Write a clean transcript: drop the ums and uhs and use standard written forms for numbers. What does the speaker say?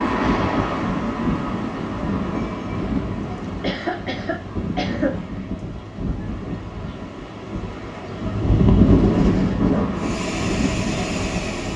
(no speech)